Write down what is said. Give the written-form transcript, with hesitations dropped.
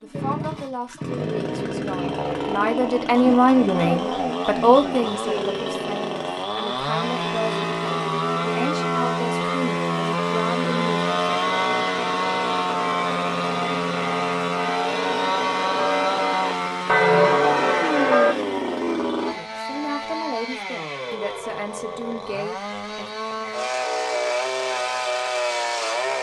We found out the last 3 weeks was gone. Neither did any rhyme remain, but all things that look as famous, and a kind of bird the ancient outdoors crooning with grand and music. Soon after my lady's death, that Sir Ensor Doone gave